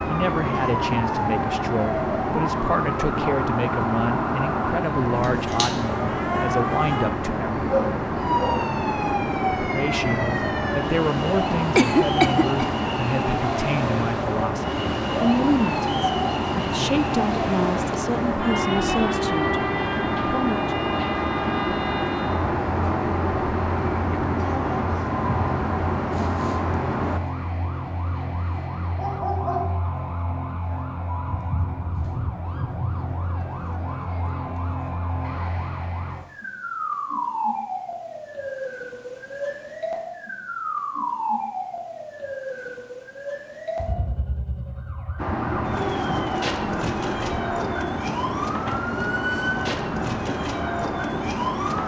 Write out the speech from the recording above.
He never had a chance to make a stroke, but his partner took care to make him run an incredibly large odd number as a wind-up to everyone. Ratio, that there were more things in heaven and earth than had been contained in my philosophy. And money matters. It shaped out at last a certain personal certitude. From it.